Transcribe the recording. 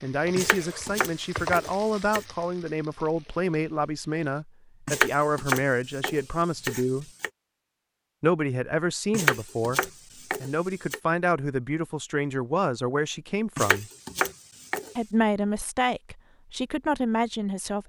In Dionysia's excitement, she forgot all about calling the name of her old playmate, Labismena, at the hour of her marriage, as she had promised to do. Nobody had ever seen her before, and nobody could find out who the beautiful stranger was or where she came from. Had made a mistake. She could not imagine herself